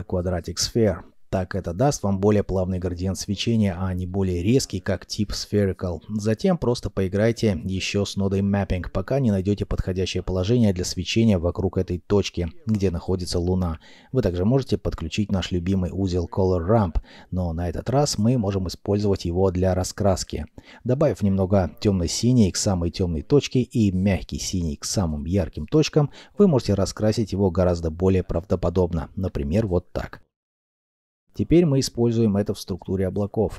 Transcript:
Quadratic Sphere. Так это даст вам более плавный градиент свечения, а не более резкий, как тип Spherical. Затем просто поиграйте еще с нодой Mapping, пока не найдете подходящее положение для свечения вокруг этой точки, где находится Луна. Вы также можете подключить наш любимый узел Color Ramp, но на этот раз мы можем использовать его для раскраски. Добавив немного темно-синий к самой темной точке и мягкий синий к самым ярким точкам, вы можете раскрасить его гораздо более правдоподобно. Например, вот так. Теперь мы используем это в структуре облаков.